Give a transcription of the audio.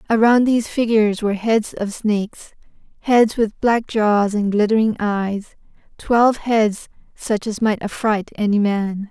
Around these figures were heads of snakes, heads with black jaws and glittering eyes, 12 heads such as might affright any man.